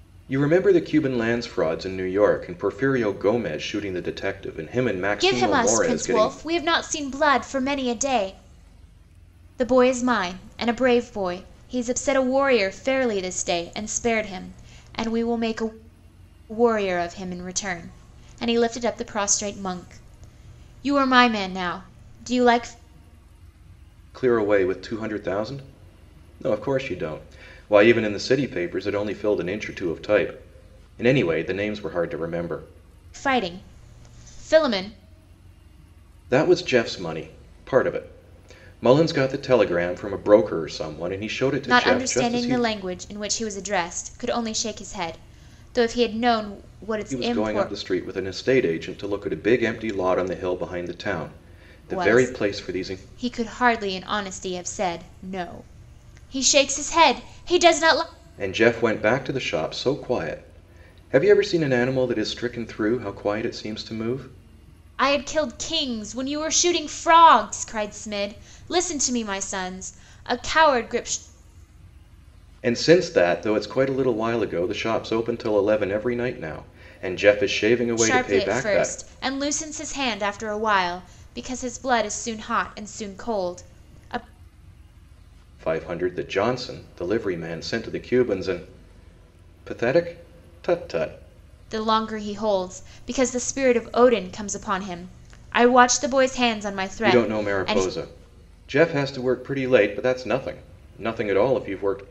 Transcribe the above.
You remember the Cuban lands frauds in New York and Porfirio Gomez shooting the detective and him and Maximo Give him us, Morez Prince Wolf. We have not seen blood for many a day. The boy is mine, and a brave boy. He has upset a warrior fairly this day and spared him, and we will make a warrior of him in return. And he lifted up the prostrate monk. You are my man now. Do you like... Clear away with 200,000? No, of course you don't. Why, even in the city papers, it only filled an inch or two of type. And anyway, the names were hard to remember. Fighting. Philemon. That was Jeff's money. Part of it. Mullins got the telegram from a broker or someone, and he showed it to Jeff. Not understanding the language in which he was addressed, could only shake his head. Though if he had known what its import... He was going up the street with an estate agent to look at a big empty lot on the hill behind the town. The very place for these... He could hardly in honesty have said no. He shakes his head. He does not... And Jeff went back to the shop so quiet. Have you ever seen an animal that is stricken through, how quiet it seems to move? I had killed kings when you were shooting frogs, cried Smid. Listen to me, my sons. A coward gripped... And since that, though it's quite a little while ago, the shop's open till 11 every night now. And Jeff is shaving away sharply to pay back first, that... and loosens his hand after a while, because his blood is soon hot and soon cold. 500 that Johnson, the livery man, sent to the Cubans, and... Pathetic? Tut-tut. The longer he holds, because the spirit of Odin comes upon him. I watch the boy's hands on my thread. You don't know Mariposa. Jeff has to work pretty late, but that's nothing. Nothing at all if you've worked